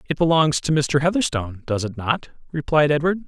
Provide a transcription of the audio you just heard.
"It belongs to Mr. Heatherstone, does it not?" replied Edward.